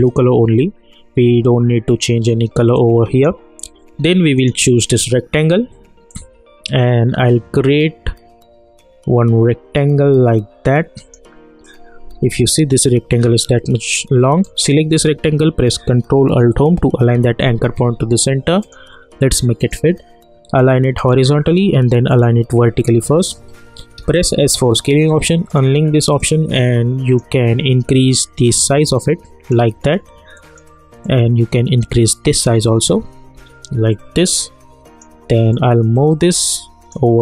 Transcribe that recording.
blue color only. We don't need to change any color over here. Then we will choose this rectangle, and I'll create one rectangle like that. If you see, this rectangle is that much long. Select this rectangle, press Ctrl Alt Home to align that anchor point to the center. Let's make it fit. Align it horizontally and then align it vertically first. Press S for scaling option, unlink this option, and you can increase the size of it like that, and you can increase this size also like this. Then I'll move this over